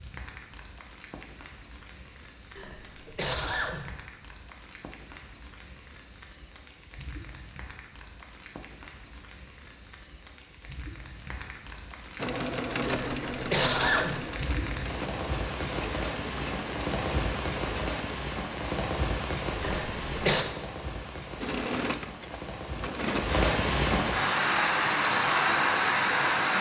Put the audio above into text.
(no speech)